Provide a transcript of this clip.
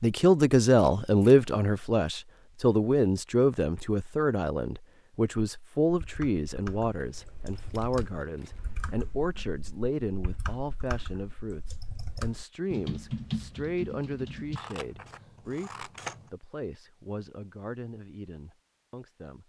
They killed the gazelle and lived on her flesh, till the winds drove them to a third island, which was full of trees and waters, and flower gardens, and orchards laden with all fashion of fruits, and streams strayed under the tree shade. Brief, the place was a Garden of Eden. Amongst them